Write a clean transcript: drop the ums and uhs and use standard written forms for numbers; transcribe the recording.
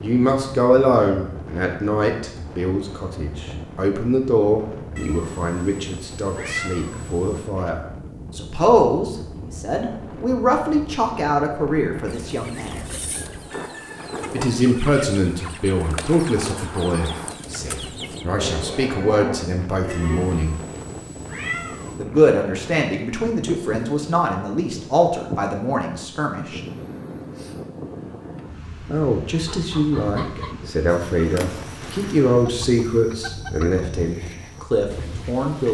You must go alone at night to Bill's cottage. Open the door, you will find Richard's dog asleep before the fire. Suppose, he said, we roughly chalk out a career for this young man. It is impertinent of Bill and thoughtless of the boy, he said. I shall speak a word to them both in the morning. The good understanding between the two friends was not in the least altered by the morning's skirmish. Oh, just as you like, said Elfrida. Keep your old secrets, and left him. Cliff, torn